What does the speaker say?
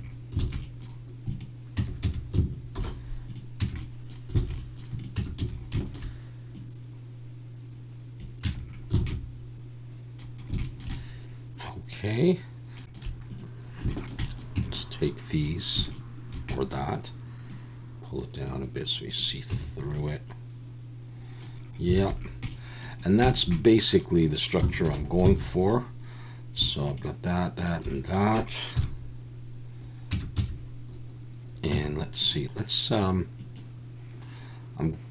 Okay, let's take these, or that, pull it down a bit so you see through it. Yep, and that's basically the structure I'm going for. So I've got that, that, and that. And let's see, I'm